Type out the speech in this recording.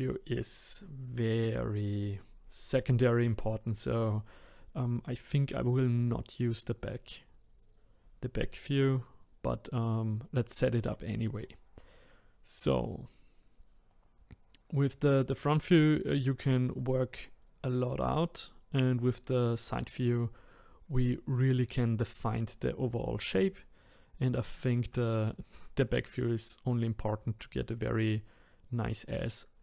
is very secondary important, so I think I will not use the back view, but let's set it up anyway. So with the front view you can work a lot out, and with the side view we really can define the overall shape, and I think the back view is only important to get a very nice